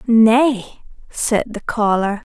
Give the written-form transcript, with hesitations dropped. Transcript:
"Nay," said the caller,